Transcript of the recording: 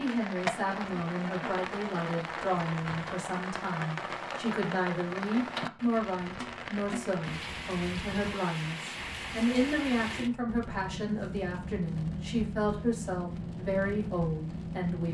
Henry sat alone in her brightly lighted drawing room for some time. She could neither read, nor write, nor sew, owing to her blindness, and in the reaction from her passion of the afternoon, she felt herself very old and weak.